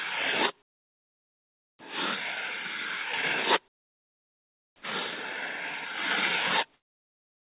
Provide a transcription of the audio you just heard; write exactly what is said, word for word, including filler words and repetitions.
(no speech)